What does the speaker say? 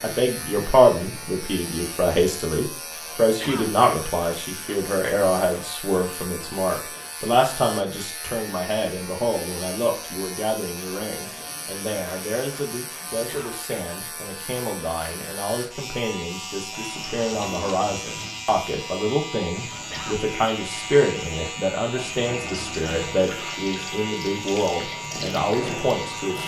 "I beg your pardon," repeated Euphra hastily, for as she did not reply, she feared her arrow had swerved from its mark. "The last time I just turned my head, and behold, when I looked, you were gathering your ring. And there is the desert of sand, and a camel dying, and all his companions just disappearing on the horizon. Pocket, a little thing, with a kind of spirit in it, that understands the spirit that is in the big world, and always points to its